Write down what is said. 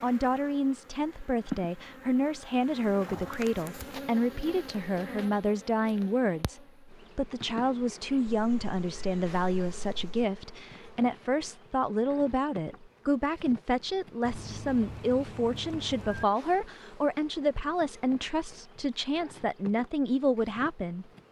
On Dotterine's 10th birthday, her nurse handed her over the cradle and repeated to her her mother's dying words. But the child was too young to understand the value of such a gift, and at first thought little about it. Go back and fetch it, lest some ill fortune should befall her, or enter the palace and trust to chance that nothing evil would happen.